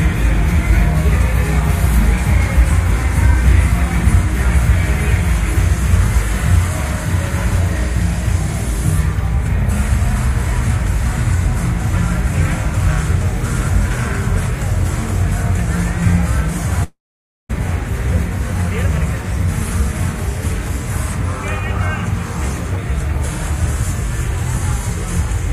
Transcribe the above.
(no speech)